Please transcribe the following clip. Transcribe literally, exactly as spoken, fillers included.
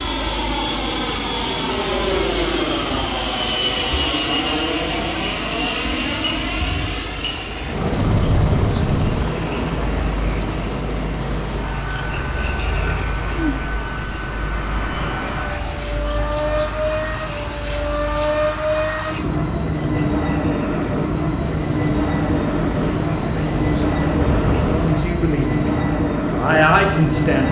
Would you believe me? I, I can stand